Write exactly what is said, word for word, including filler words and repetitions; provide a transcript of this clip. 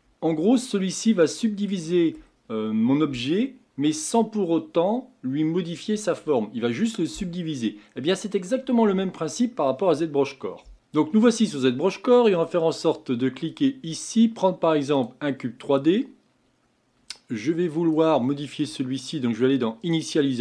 En gros, celui-ci va subdiviser euh, mon objet, mais sans pour autant lui modifier sa forme. Il va juste le subdiviser. Eh bien, c'est exactement le même principe par rapport à ZBrush Core. Donc nous voici sur ZBrush Core et on va faire en sorte de cliquer ici, prendre par exemple un cube trois D. Je vais vouloir modifier celui-ci, donc je vais aller dans Initialiser.